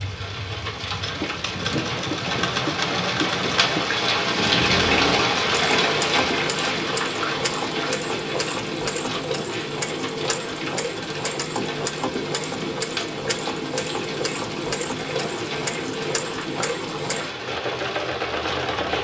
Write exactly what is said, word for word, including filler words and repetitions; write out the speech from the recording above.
(no speech)